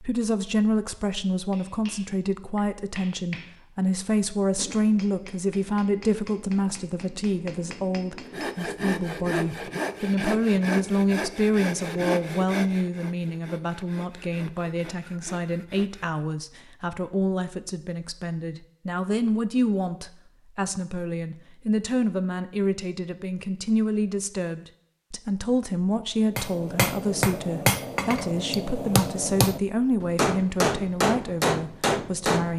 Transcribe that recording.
Kutuzov's general expression was one of concentrated, quiet attention, and his face wore a strained look as if he found it difficult to master the fatigue of his old and feeble body. But Napoleon, in his long experience of war, well knew the meaning of a battle not gained by the attacking side in 8 hours, after all efforts had been expended. "Now then, what do you want?" asked Napoleon, in the tone of a man irritated at being continually disturbed, and told him what she had told her other suitor. That is, she put the matter so that the only way for him to obtain a right over her was to marry